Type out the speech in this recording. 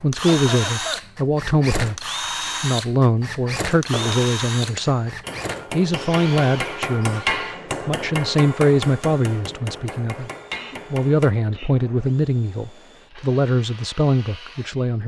When school was over, I walked home with her. Not alone, for Turkey was always on the other side. "He's a fine lad," she remarked, much in the same phrase my father used when speaking of him, while the other hand pointed with a knitting needle to the letters of the spelling book which lay on her